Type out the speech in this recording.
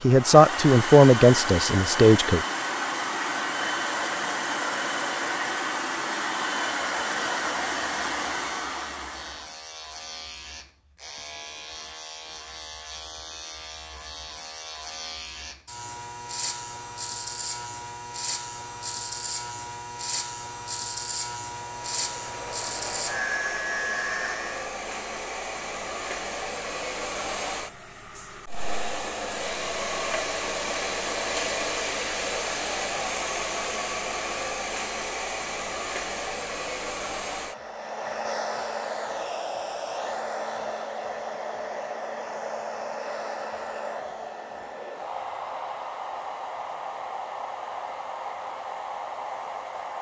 He had sought to inform against us in the stagecoach.